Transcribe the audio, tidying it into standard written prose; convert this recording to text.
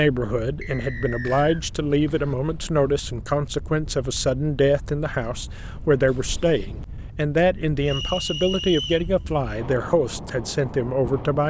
neighborhood and had been obliged to leave at a moment's notice in consequence of a sudden death in the house where they were staying, and that in the impossibility of getting a fly their hosts had sent them over to buy